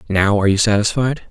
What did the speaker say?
Now are you satisfied?